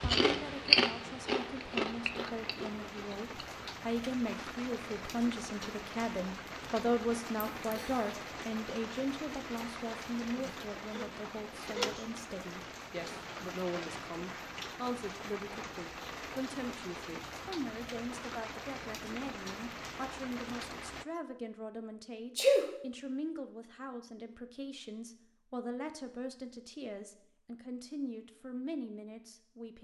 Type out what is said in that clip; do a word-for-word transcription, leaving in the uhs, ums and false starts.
almost correctly on the road, I again met three or four plunges into the cabin, although it was now quite dark, and a gentle but lost walk from the northward rendered the hold somewhat unsteady. Yes, but no one has come, answered the detective, contemptuously. Homer danced about the deck like a madman, uttering the most extravagant rhodomontade, intermingled with howls and imprecations, while the latter burst into tears and continued for many minutes weeping.